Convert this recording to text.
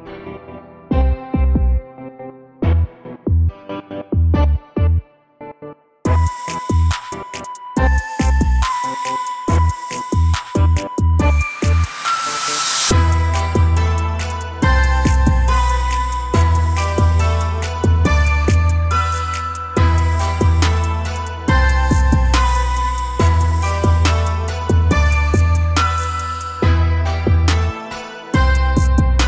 (no speech)